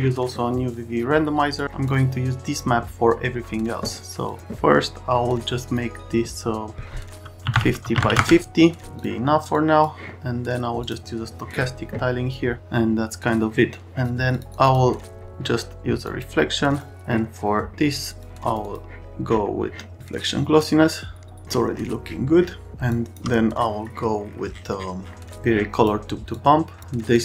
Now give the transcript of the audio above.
Use also a new VV randomizer. I'm going to use this map for everything else. So first I will just make this 50 by 50 be enough for now, and then I will just use a stochastic tiling here, and that's kind of it. And then I will just use a reflection, and for this I will go with reflection glossiness. It's already looking good. And then I will go with Viray color to pump. This